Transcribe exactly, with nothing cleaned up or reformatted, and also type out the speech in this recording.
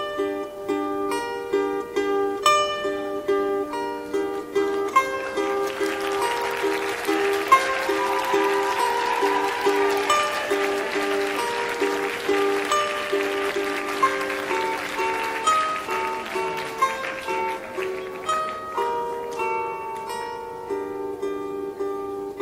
(no speech)